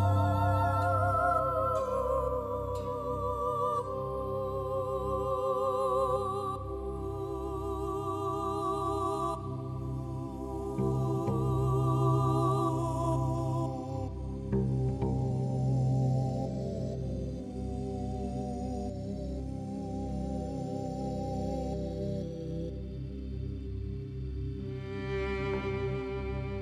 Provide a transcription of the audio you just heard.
(no speech)